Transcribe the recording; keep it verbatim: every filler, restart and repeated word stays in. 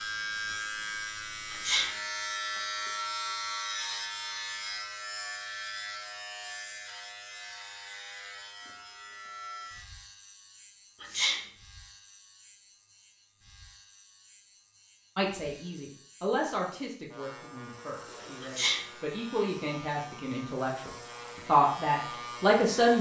I'd say easy. A less artistic work would be first, he wrote, but equally fantastic and intellectual. Thought that, like a sudden